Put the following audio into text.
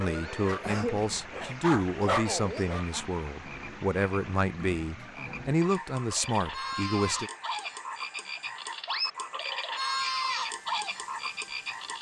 to her impulse to do or be something in this world, whatever it might be, and he looked on the smart, egoistic